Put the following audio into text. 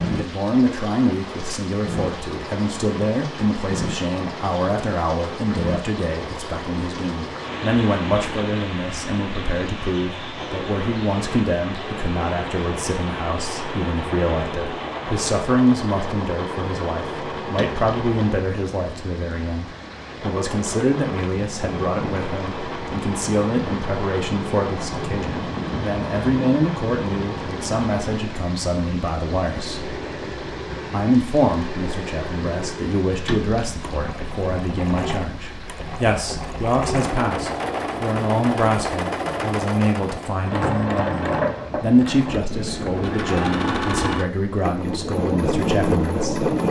and deploring the trying week with singular fortitude, having stood there in the place of shame hour after hour and day after day, expecting his doom. Then he went much further than this, and were prepared to prove that were he once condemned, he could not afterwards sit in the House, even if re-elected. His sufferings must endure for his life, might probably embitter his life to the very end. It was considered that Maelius had brought it with him, and concealed it in preparation for this occasion. Then every man in the court knew that some message had come suddenly by the wires. I am informed, Mr. Chaffanbrass, that you wish to address the court before I begin my charge. Yes, the August has passed. We are in all Nebraska. I was unable to find even one. Then the Chief Justice scolded the jury, and Sir Gregory Groton scolded Mr. Chaffanbrass.